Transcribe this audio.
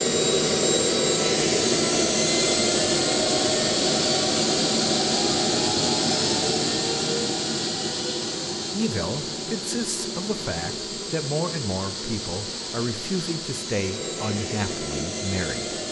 Evil consists of the fact that more and more people are refusing to stay unhappily married.